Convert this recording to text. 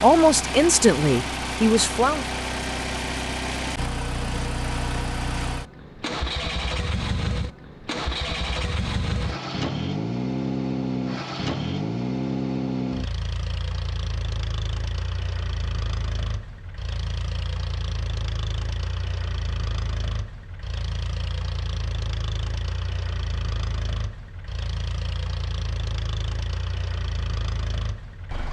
Almost instantly, he was floundering.